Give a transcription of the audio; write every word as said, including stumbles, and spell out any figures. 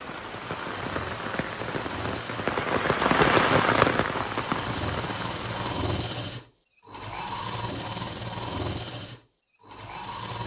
(no speech)